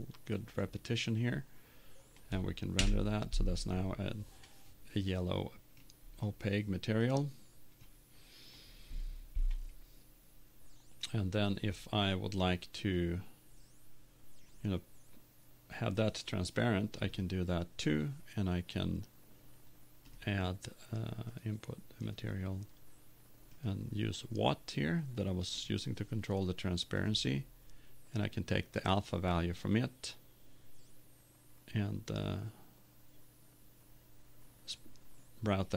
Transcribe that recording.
good repetition here, and we can render that. So that's now a yellow opaque material. And then if I would like to, have that transparent, I can do that too, and I can add input material and use watt here that I was using to control the transparency, and I can take the alpha value from it and route that